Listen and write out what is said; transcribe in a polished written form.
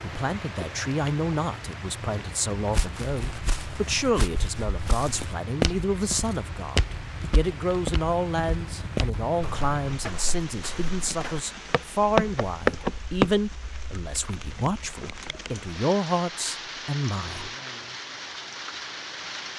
Who planted that tree I know not, it was planted so long ago. But surely it is none of God's planting, neither of the Son of God. Yet it grows in all lands, and in all climes, and sends its hidden suckers far and wide, even, unless we be watchful, into your hearts and mine.